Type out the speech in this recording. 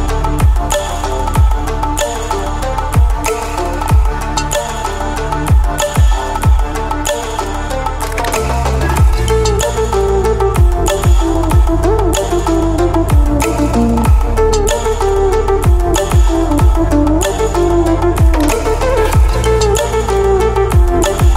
(no speech)